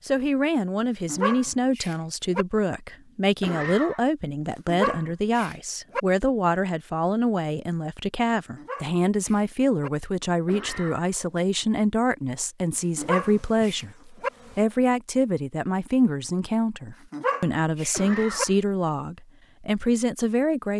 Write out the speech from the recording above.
So he ran one of his mini snow tunnels to the brook, making a little opening that led under the ice, where the water had fallen away and left a cavern. The hand is my feeler with which I reach through isolation and darkness and seize every pleasure, every activity that my fingers encounter. Out of a single cedar log, and presents a very great